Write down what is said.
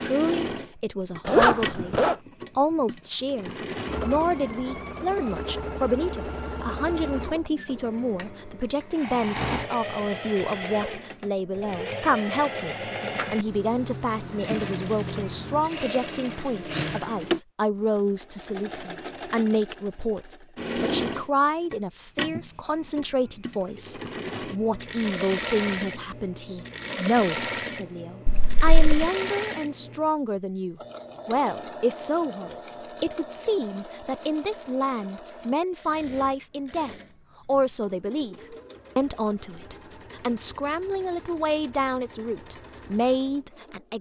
Truly, it was a horrible place, almost sheer. Nor did we learn much, for beneath us, 120 feet or more, the projecting bend cut off our view of what lay below. "Come, help me." And he began to fasten the end of his rope to a strong projecting point of ice. I rose to salute him and make report, but she cried in a fierce, concentrated voice, "What evil thing has happened here?" "No," said Leo. "I am younger and stronger than you." "Well, if so, Horace, it would seem that in this land men find life in death, or so they believe." Went on to it, and scrambling a little way down its root, made an